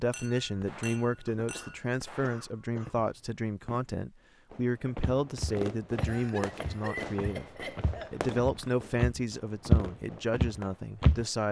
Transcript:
definition that dream work denotes the transference of dream thoughts to dream content, we are compelled to say that the dream work is not creative. It develops no fancies of its own, it judges nothing, decides